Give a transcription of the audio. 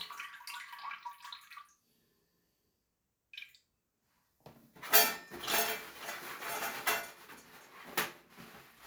(no speech)